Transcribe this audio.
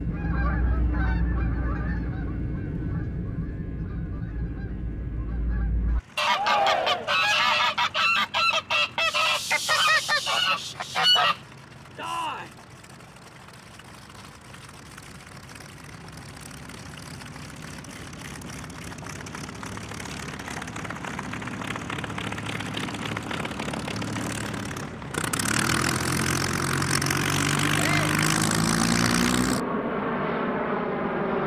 (no speech)